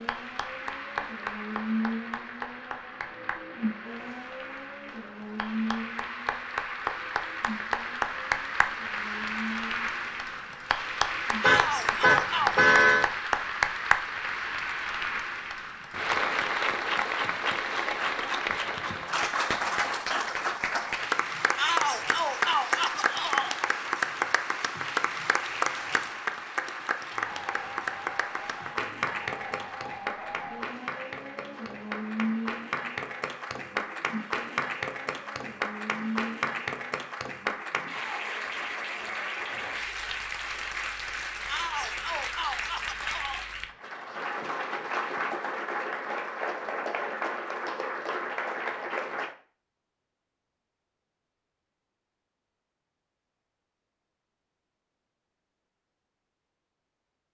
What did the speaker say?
(no speech)